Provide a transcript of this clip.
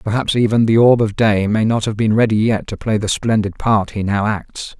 Perhaps even the orb of day may not have been ready yet to play the splendid part he now acts.